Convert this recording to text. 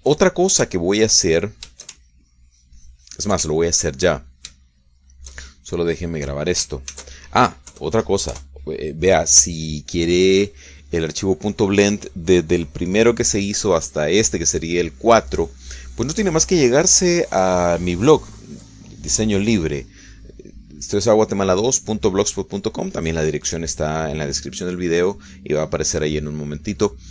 Otra cosa que voy a hacer, es más, lo voy a hacer ya. Solo déjenme grabar esto. Otra cosa. Vea, si quiere el archivo .blend desde el primero que se hizo hasta este, que sería el 4, pues no tiene más que llegarse a mi blog, Diseño Libre. estudiosguatemala2.blogspot.com. También la dirección está en la descripción del video y va a aparecer ahí en un momentito.